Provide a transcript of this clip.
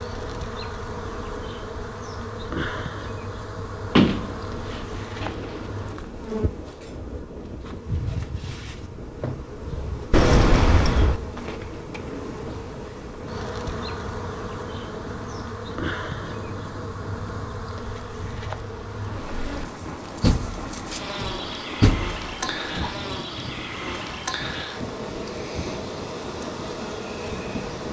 (no speech)